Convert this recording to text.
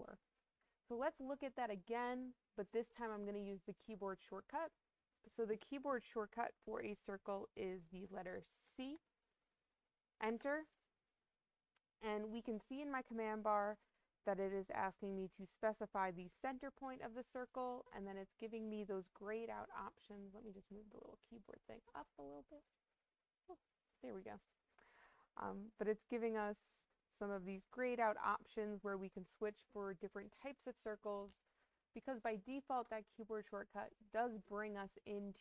for. So let's look at that again, but this time I'm going to use the keyboard shortcut. So the keyboard shortcut for a circle is the letter C, enter, and we can see in my command bar that it is asking me to specify the center point of the circle, and then it's giving me those grayed out options. Let me just move the little keyboard thing up a little bit. Oh, there we go. But it's giving us some of these grayed out options where we can switch for different types of circles, because by default that keyboard shortcut does bring us into